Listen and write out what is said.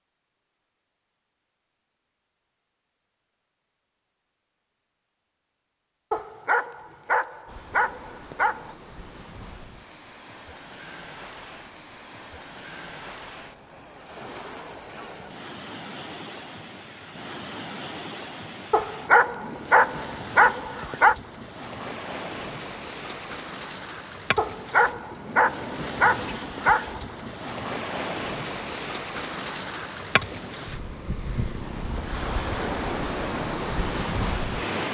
(no speech)